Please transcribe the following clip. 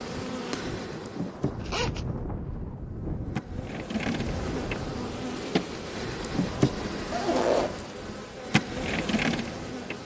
(no speech)